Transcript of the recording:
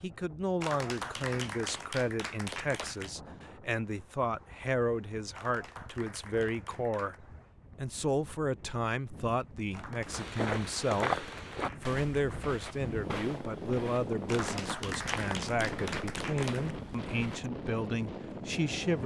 He could no longer claim this credit in Texas, and the thought harrowed his heart to its very core. And so for a time thought the Mexican himself, for in their first interview but little other business was transacted between them. An ancient building, she shivered